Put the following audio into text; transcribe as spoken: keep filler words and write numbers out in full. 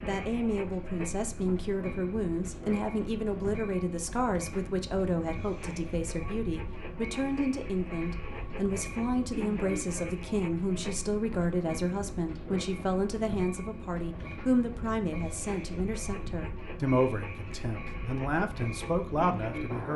That amiable princess, being cured of her wounds, and having even obliterated the scars with which Odo had hoped to deface her beauty, returned into England, and was flying to the embraces of the king whom she still regarded as her husband, when she fell into the hands of a party whom the primate had sent to intercept her. Him over in contempt, and laughed and spoke loud enough to be heard.